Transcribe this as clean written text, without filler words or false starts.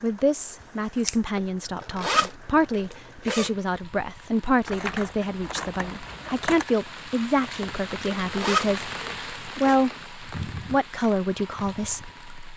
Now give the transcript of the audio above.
With this, Matthew's companion stopped talking, partly because she was out of breath, and partly because they had reached the buggy. I can't feel exactly perfectly happy because, well, what color would you call this?